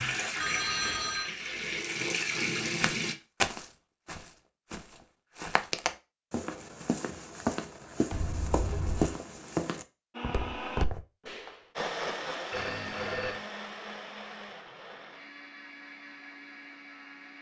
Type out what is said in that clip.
(no speech)